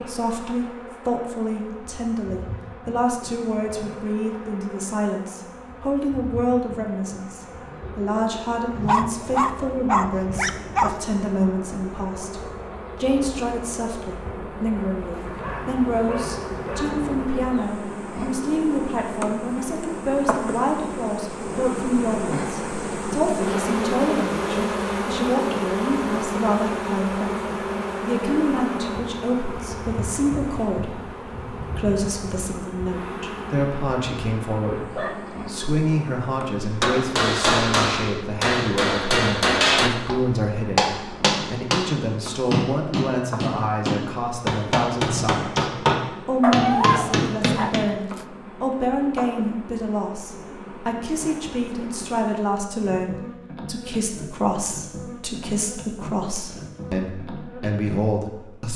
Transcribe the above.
Softly, thoughtfully, tenderly, the last two words would breathe into the silence, holding a world of reminiscence, a large-hearted one's faithful remembrance of tender moments in the past. Jane strutted softly, lingeringly, then rose, turned from the piano, and was leaving the platform when a second burst of wild applause broke from the audience. Thoughtfully seemed taller than usual, as she walked away past the rather high crowd. The accompaniment which opens with a single chord, closes with a single note. Thereupon she came forward, swinging her haunches and gracefully swaying the shape the handiwork of women whose wounds are hidden, and each of them stole one glance of her eyes that cost them 1,000 sighs. O memories of blessed burn, O barren gain, bitter loss, I kiss each beat and strive at last to learn to kiss the cross, to kiss the cross. And behold,